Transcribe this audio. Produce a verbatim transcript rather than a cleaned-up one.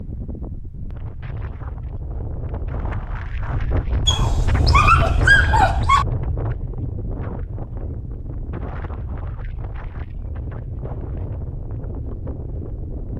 (no speech)